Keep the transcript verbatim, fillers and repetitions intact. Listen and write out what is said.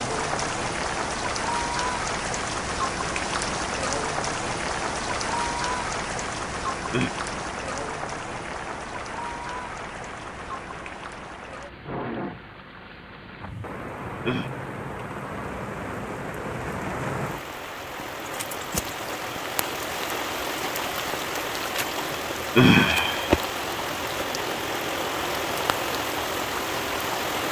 Ugh.